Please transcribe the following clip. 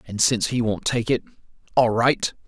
And since he won't take it, all right.